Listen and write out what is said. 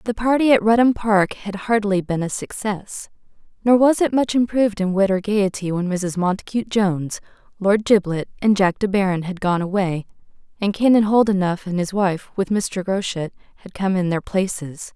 The party at Rudham Park had hardly been a success, nor was it much improved in wit or gaiety when Mrs. Montacute Jones, Lord Giblet, and Jack De Baron had gone away, and Canon Holdenough and his wife, with Mr. Groschut, had come in their places.